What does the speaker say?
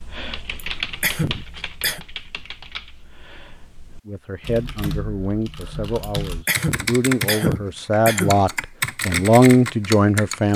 with her head under her wing for several hours, brooding over her sad lot and longing to join her family.